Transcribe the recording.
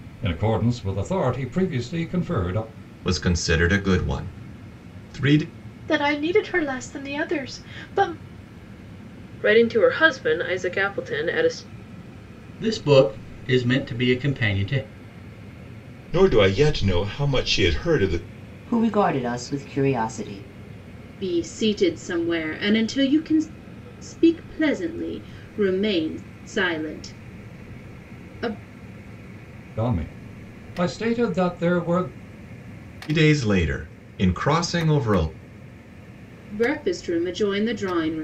in accordance with authority previously conferred, was considered a good one. That I needed her less than the others, but... Writing to her husband, Isaac Appleton, This book is meant to be a companion to... Nor do I yet know how much she had heard of the... Who regarded us with curiosity. Be seated somewhere, and until you can speak pleasantly, remain silent. On me. I stated that there were... 3 days later, in crossing over a... breakfast room adjoined the drawing room.